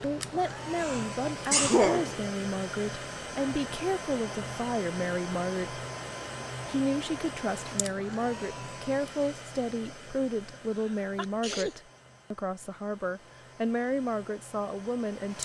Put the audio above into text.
Don't let Mary run out of doors, Mary Margaret. And be careful of the fire, Mary Margaret. She knew she could trust Mary Margaret. Careful, steady, prudent little Mary Margaret across the harbor. And Mary Margaret saw a woman and